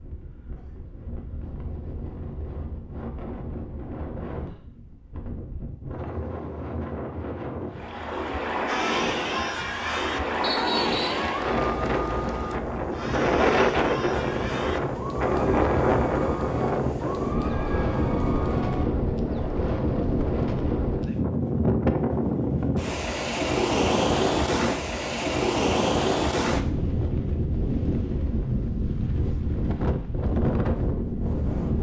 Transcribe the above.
(no speech)